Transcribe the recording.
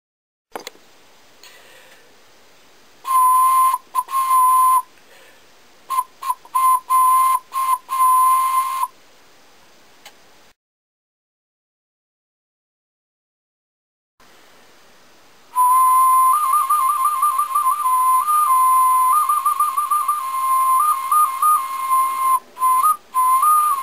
(no speech)